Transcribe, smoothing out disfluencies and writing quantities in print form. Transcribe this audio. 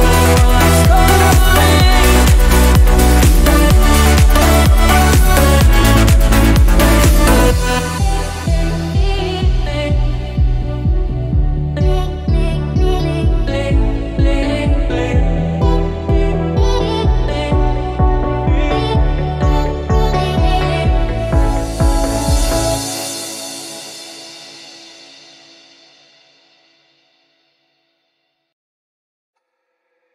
(no speech)